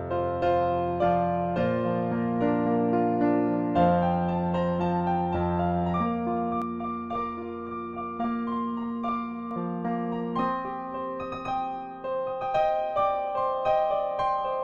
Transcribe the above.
(no speech)